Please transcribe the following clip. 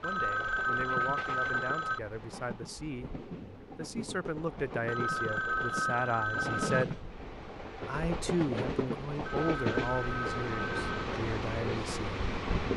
One day, when they were walking up and down together beside the sea serpent looked at Dionysia with sad eyes and said, "I too have been growing older all these years, dear Dionysia.